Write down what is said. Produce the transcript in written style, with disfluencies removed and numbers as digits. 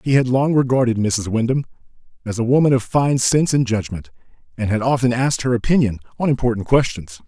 He had long regarded Mrs. Wyndham as a woman of fine sense and judgment, and had often asked her opinion on important questions.